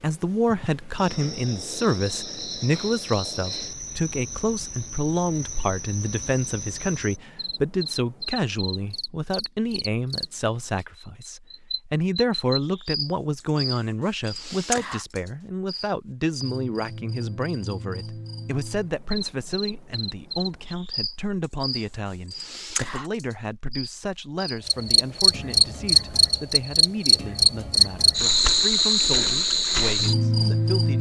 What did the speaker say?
As the war had caught him in service, Nicholas Rostov took a close and prolonged part in the defense of his country, but did so casually, without any aim at self-sacrifice. And he therefore looked at what was going on in Russia without despair and without dismally racking his brains over it. It was said that Prince Vasily and the old Count had turned upon the Italian, but the latter had produced such letters from the unfortunate deceased that they had immediately let the matter drop. Free from soldiers, wagons, the filthy